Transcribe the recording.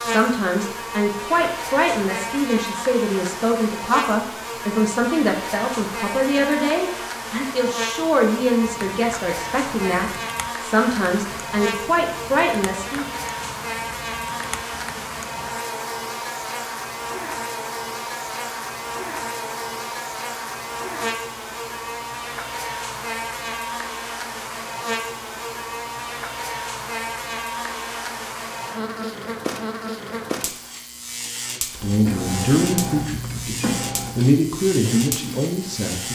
Sometimes I'm quite frightened that Stephen should say that he has spoken to Papa, and from something that fell from Papa the other day, I feel sure he and Mr. Guest are expecting that. Sometimes I'm quite frightened that Stephen... Andrew, during the creature, it made it clear to him that she only sat